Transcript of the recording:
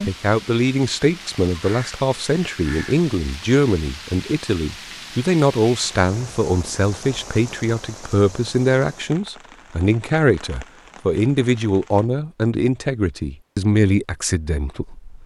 Take out the leading statesmen of the last half-century in England, Germany and Italy. Do they not all stand for unselfish, patriotic purpose in their actions, and in character, for individual honour and integrity is merely accidental?